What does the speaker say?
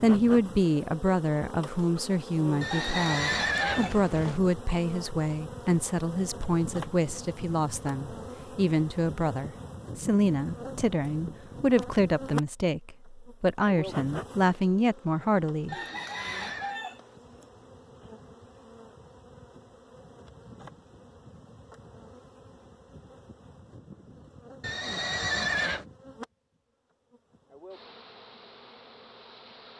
Then he would be a brother of whom Sir Hugh might be proud, a brother who would pay his way and settle his points at whist if he lost them, even to a brother. Selina, tittering, would have cleared up the mistake, but Ireton, laughing yet more heartily,